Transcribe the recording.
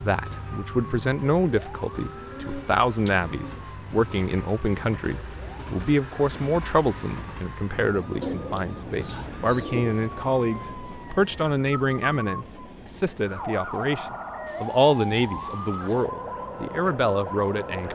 That, which would present no difficulty to 1,000 navvies working in open country, will be of course more troublesome in a comparatively confined space. Barbicane and his colleagues, perched on a neighboring eminence, assisted at the operation. Of all the navies of the world, the Arabella rode at anchor